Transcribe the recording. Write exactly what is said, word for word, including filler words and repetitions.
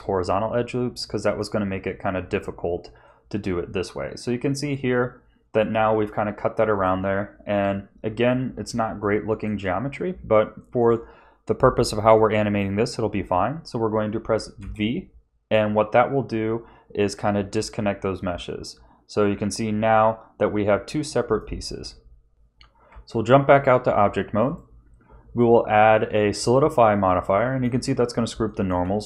horizontal edge loops, because that was going to make it kind of difficult to do it this way. So you can see here that now we've kind of cut that around there. And again, it's not great looking geometry, but for the purpose of how we're animating this, it'll be fine. So we're going to press V, and what that will do is kind of disconnect those meshes. So you can see now that we have two separate pieces. So we'll jump back out to object mode. We will add a solidify modifier, and you can see that's going to screw up the normals